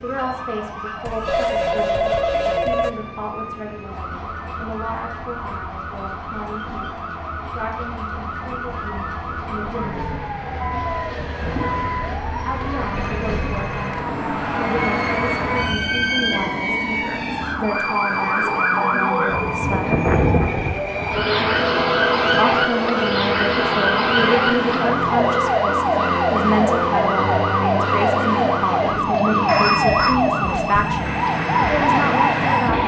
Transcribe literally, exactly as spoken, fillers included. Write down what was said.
We are all faced with a full situation, with faultless regularity, and the large full eyes full of tawny pink, darkened into a sprinkle blue in the dimness. Out beyond the roads were the windows of the spring and twinkling water of seabirds, their tall masks and their long sweater. Oft homeward denied their patrol, he reviewed with unconscious criticism his mental catalog of Marine's graces and good qualities, admitting with supreme satisfaction that there was not one thing about